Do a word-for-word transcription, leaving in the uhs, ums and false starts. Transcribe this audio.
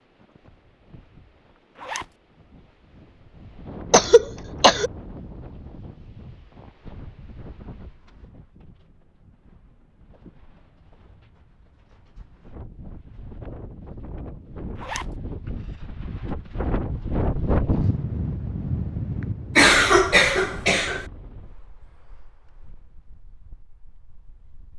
(no speech)